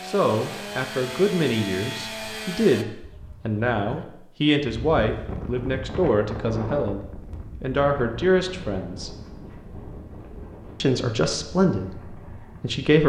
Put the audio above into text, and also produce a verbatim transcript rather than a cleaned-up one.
So, after a good many years, he did, and now he and his wife live next door to Cousin Helen, and are her dearest friends. Are just splendid, and she gave her